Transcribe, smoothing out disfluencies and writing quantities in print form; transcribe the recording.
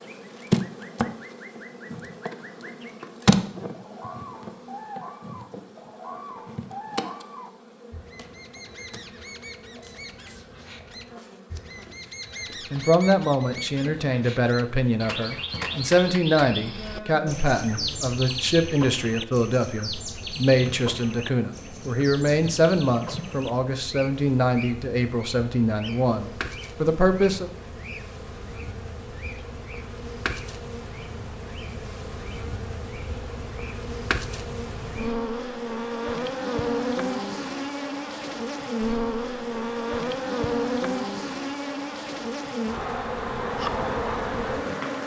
And from that moment she entertained a better opinion of her. In 1790, Captain Patten, of the ship industry of Philadelphia, made Tristan da Cunha, where he remained 7 months, from August 1790 to April 1791, for the purpose of